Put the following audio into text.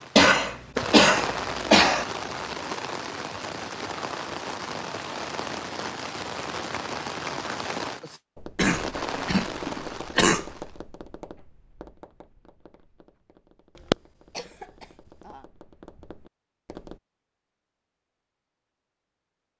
Uh,